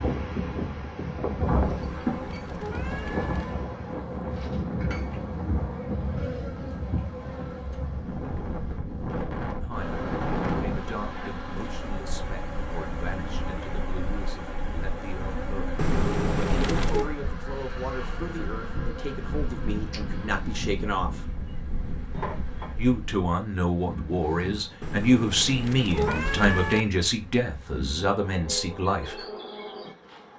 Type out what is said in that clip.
Finally, a dark and motionless speck before it vanished into the blues at the Earth. The theory of the flow of water through the Earth had taken hold of me and could not be shaken off. You, Tuan, know what war is, and you have seen me in time of danger seek death as other men seek life.